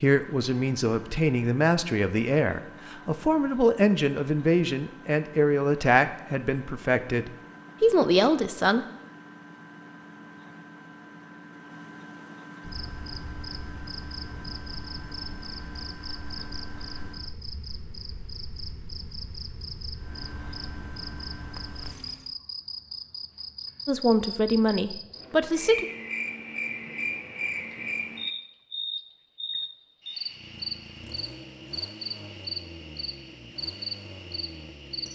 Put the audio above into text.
Here was a means of obtaining the mastery of the air. A formidable engine of invasion and aerial attack had been perfected. He's not the eldest son. There's want of ready money, but the city...